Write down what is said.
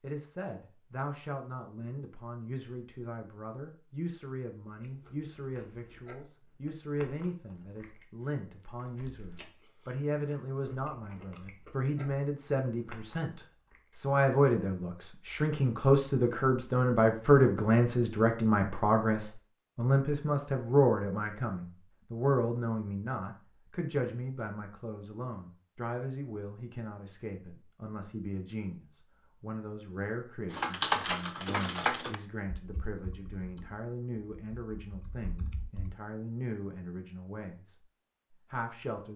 It is said, Thou shalt not lend upon usury to thy brother, usury of money, usury of victuals, usury of anything that is lent upon usury. But he evidently was not my brother, for he demanded 70%. So I avoided their looks, shrinking close to the curbstone, and by furtive glances directing my progress. Olympus must have roared at my coming. The world, knowing me not, could judge me by my clothes alone. Strive as he will, he cannot escape it, unless he be a genius, one of those rare creations to whom is granted the privilege of doing entirely new and original things in entirely new and original ways. Half sheltered